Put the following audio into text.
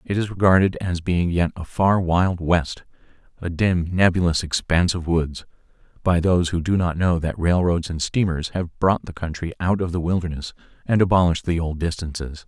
It is regarded as being yet a far Wild West, a dim, nebulous expanse of woods, by those who do not know that railroads and steamers have brought the country out of the wilderness and abolished the old distances.